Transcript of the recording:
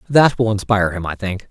That will inspire him, I think.